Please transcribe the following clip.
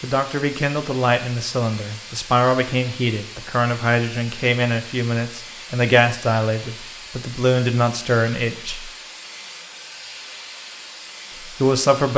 The doctor rekindled the light in the cylinder. The spiral became heated. The current of hydrogen came in a few minutes, and the gas dilated, but the balloon did not stir an inch. "You will suffer